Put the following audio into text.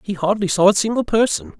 He hardly saw a single person.